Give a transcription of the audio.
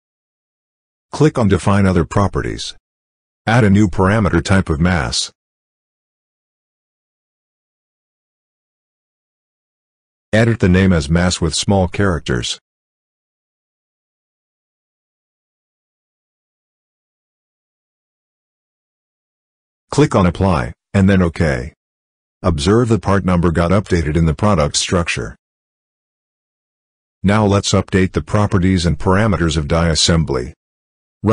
Click on Define Other Properties. Add a new parameter type of mass. Edit the name as mass with small characters. Click on Apply, and then OK. Observe the part number got updated in the product structure. Now let's update the properties and parameters of die assembly.